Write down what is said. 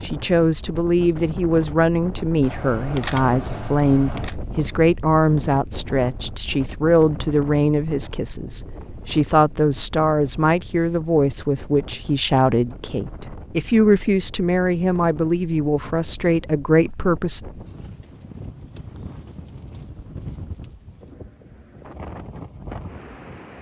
She chose to believe that he was running to meet her, his eyes aflame, his great arms outstretched. She thrilled to the rain of his kisses. She thought those stars might hear the voice with which he shouted, "Kate, if you refuse to marry him, I believe you will frustrate a great purpose."